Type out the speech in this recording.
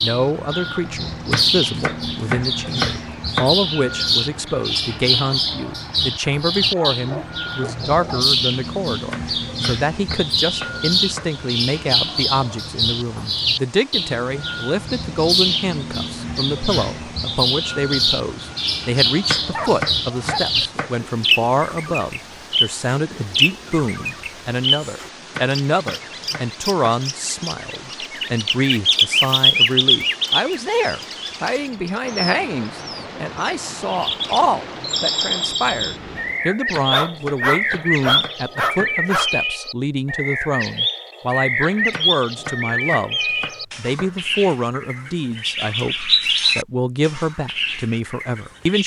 No other creature was visible within the chamber, all of which was exposed to Gahan's view. The chamber before him was darker than the corridor, so that he could just indistinctly make out the objects in the room. The dignitary lifted the golden handcuffs from the pillow upon which they reposed. They had reached the foot of the steps when from far above there sounded a deep boom, and another, and Turan smiled and breathed a sigh of relief. I was there, hiding behind the hangings, and I saw all that transpired. Here the bride would await the groom at the foot of the steps leading to the throne. While I bring but words to my love, they be the forerunner of deeds, I hope, that will give her back to me forever. Even